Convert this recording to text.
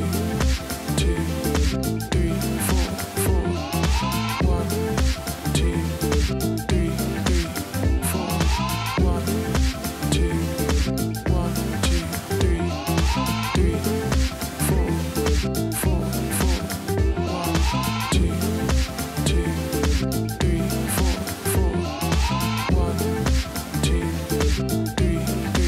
(no speech)